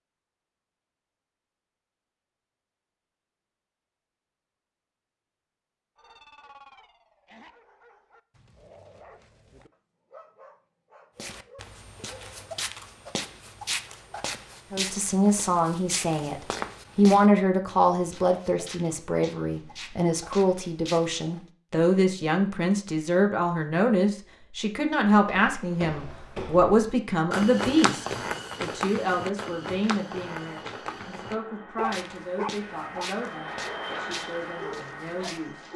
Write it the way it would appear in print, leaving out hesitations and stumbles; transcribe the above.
To sing a song, he sang it. He wanted her to call his bloodthirstiness bravery, and his cruelty devotion. Though this young prince deserved all her notice, she could not help asking him what was become of the beast. The two eldest were vain of being rich, and spoke with pride to those they thought below them, but she showed them no use.